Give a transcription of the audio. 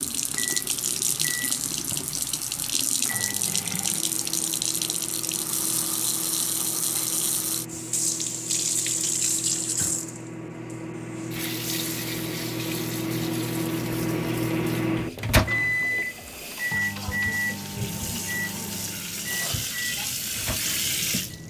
(no speech)